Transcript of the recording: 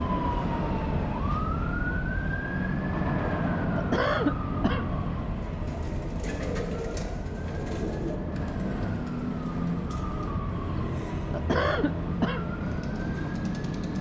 (no speech)